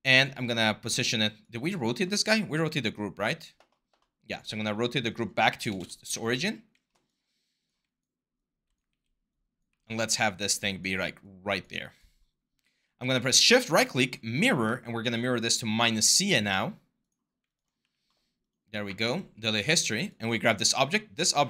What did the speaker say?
And I'm gonna position it. Did we rotate this guy? We rotate the group, right? Yeah, so I'm gonna rotate the group back to its origin. And let's have this thing be like right there. I'm gonna press Shift, right click, mirror, and we're gonna mirror this to -CA now. There we go. Delete history, and we grab this object. This